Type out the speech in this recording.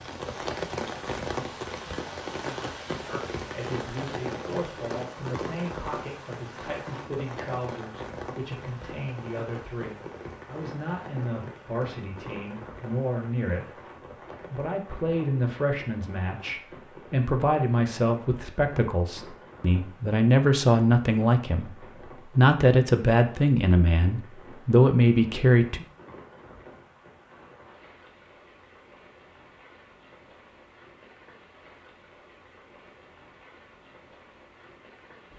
as if using a force ball from the same pocket of his tightly fitting trousers which had contained the other 3. I was not in the varsity team, nor near it, but I played in the freshmen's match and provided myself with spectacles. That I never saw nothing like him. Not that it's a bad thing in a man, though it may be carried to